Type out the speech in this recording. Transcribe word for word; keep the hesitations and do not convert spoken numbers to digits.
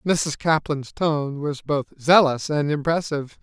Missus Kaplan's tone was both zealous and impressive.